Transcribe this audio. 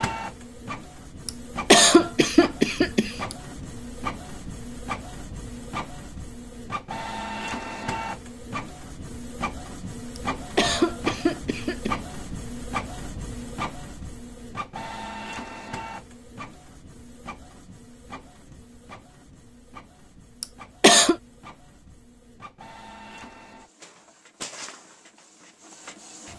(no speech)